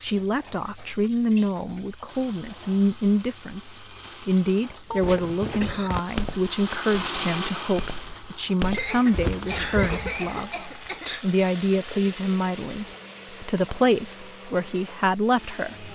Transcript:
She left off treating the gnome with coldness and indifference. Indeed, there was a look in her eyes which encouraged him to hope that she might someday return his love, and the idea pleased him mightily. To the place where he had left her,